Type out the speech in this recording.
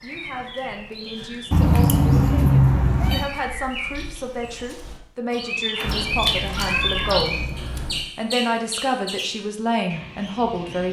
You have then been induced to alter your opinion. You have had some proofs of their truth. The Major drew from his pocket a handful of gold. And then I discovered that she was lame and hobbled very